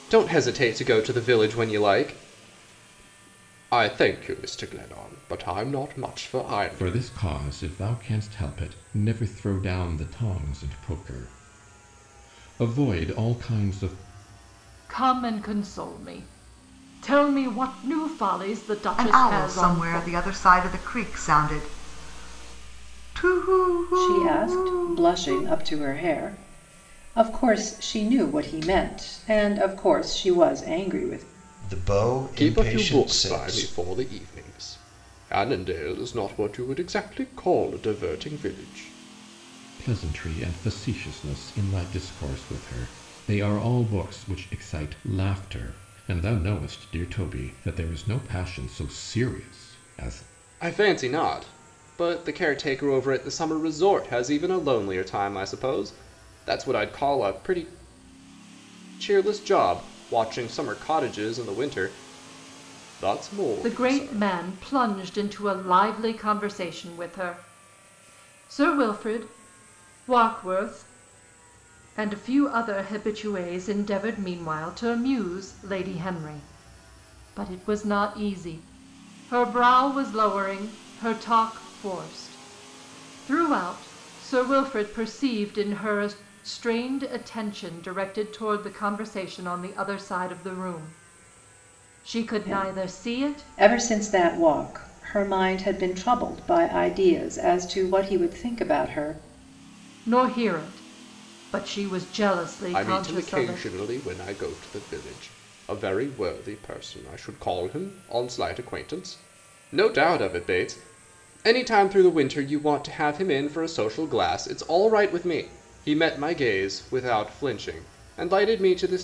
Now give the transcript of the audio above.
Don't hesitate to go to the village when you like." "I thank you, Mr. Glenarm, but I'm not much for iron." "For this cause, if thou canst help it, never throw down the tongs and poker. Avoid all kinds of—" "Come and console me. Tell me what new follies the Duchess has on foot." An owl somewhere at the other side of the creek sounded. "Too-hoo-hoo," she asked, blushing up to her hair. Of course she knew what he meant, and of course she was angry with him. The bow "Keep a few books by me for the evenings. Annandale is not what you would exactly call a diverting village." Pleasantry and facetiousness in thy discourse with her. They are all books which excite laughter, and thou knowest, dear Toby, that there is no passion so serious as— "I fancy not. But the caretaker over at the summer resort has even a lonelier time, I suppose. That's what I'd call a pretty cheerless job, watching summer cottages in the winter. That's more." The great man plunged into a lively conversation with her. Sir Wilfrid, Warkworth, and a few other habitués endeavored meanwhile to amuse Lady Henry. But it was not easy. Her brow was lowering, her talk forced. Throughout, Sir Wilfrid perceived in her a strained attention directed toward the conversation on the other side of the room. She could neither see it— Ever since that walk, her mind had been troubled by ideas as to what he would think about her— nor hear it, but she was jealously conscious of it. "I meet him occasionally when I go to the village. A very worthy person, I should call him, on slight acquaintance." "No doubt of it, Bates. Any time through the winter you want to have him in for a social glass, it's all right with me." He met my gaze without flinching, and lighted me to this